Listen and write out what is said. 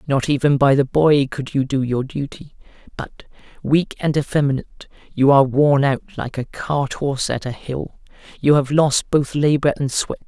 Not even by the boy could you do your duty, but, weak and effeminate, you are worn out like a cart horse at a hill. You have lost both labour and sweat,